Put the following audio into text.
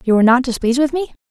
You were not displeased with me?